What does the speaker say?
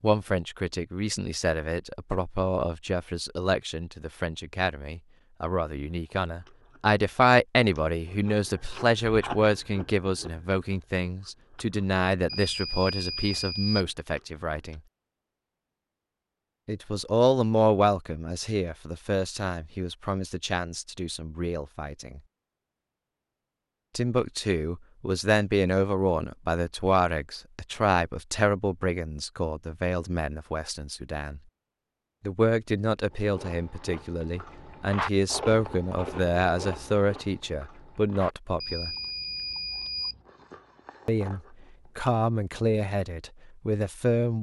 One French critic recently said of it, apropos of Joffre's election to the French Academy, a rather unique honor, "I defy anybody who knows the pleasure which words can give us in evoking things to deny that this report is a piece of most effective writing." It was all the more welcome as here, for the first time, he was promised a chance to do some real fighting. Timbuktu was then being overrun by the Tuaregs, a tribe of terrible brigands called the Veiled Men of Western Sudan. The work did not appeal to him particularly, and he is spoken of there as a thorough teacher, but not popular. Being calm and clear-headed, with a firm